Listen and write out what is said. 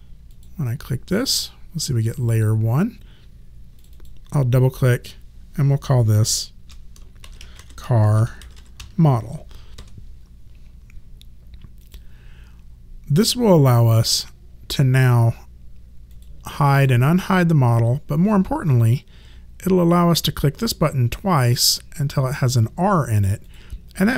When I click this, we'll see we get layer 1. I'll double click and we'll call this car model. This will allow us to now hide and unhide the model, but more importantly, it'll allow us to click this button twice until it has an R in it, and that